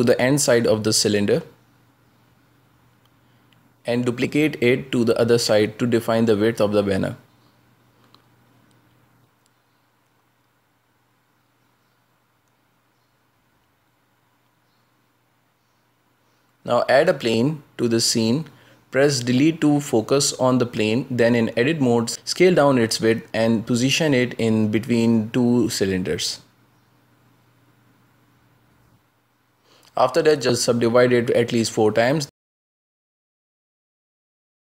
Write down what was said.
to the end side of the cylinder and duplicate it to the other side to define the width of the banner. Now add a plane to the scene, press delete to focus on the plane, then in edit mode scale down its width and position it in between two cylinders. After that, just subdivide it at least 4 times.